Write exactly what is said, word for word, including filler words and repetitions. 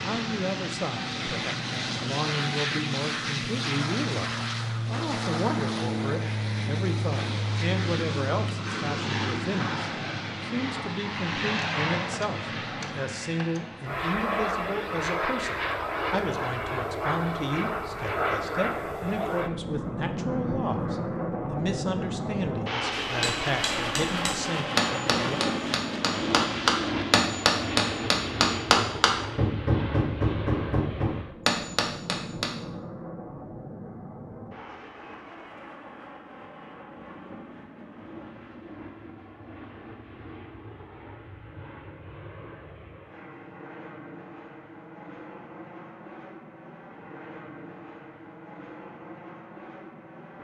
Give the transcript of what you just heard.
on the other side. The longing will be more completely realized. I often wonder over it. Every thought, and whatever else is fashioned within us, seems to be complete in itself, as single and indivisible as a person. I was going to expound to you, step by step, in accordance with natural laws, the misunderstandings that attack the hidden center of the world.